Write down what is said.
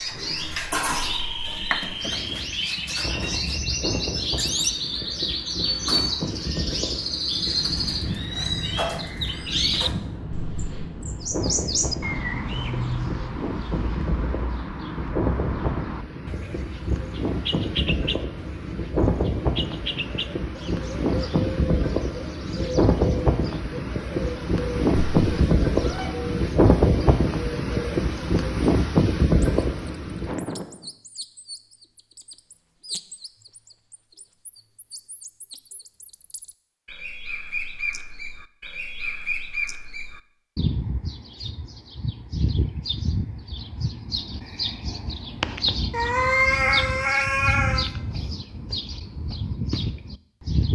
(no speech)